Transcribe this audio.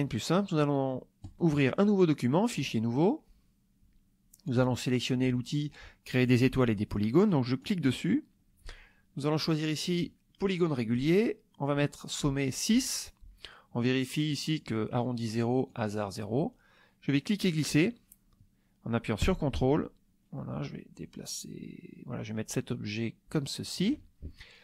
Plus simple, nous allons ouvrir un nouveau document, fichier nouveau. Nous allons sélectionner l'outil créer des étoiles et des polygones, donc je clique dessus. Nous allons choisir ici polygone régulier, on va mettre sommet 6. On vérifie ici que arrondi 0, hasard 0. Je vais cliquer glisser en appuyant sur CTRL. Voilà, je vais déplacer, voilà, je vais mettre cet objet comme ceci.